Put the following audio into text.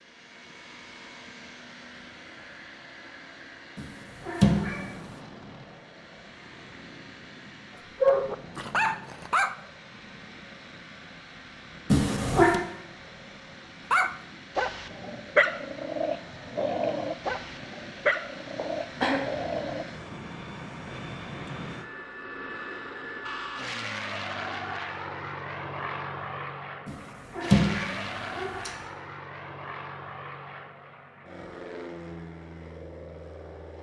(no speech)